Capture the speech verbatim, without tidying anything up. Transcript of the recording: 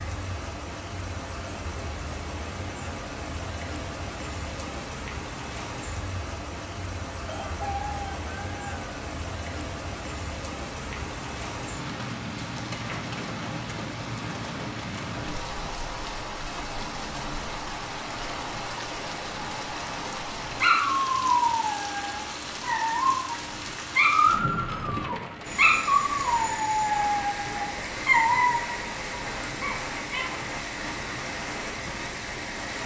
(no speech)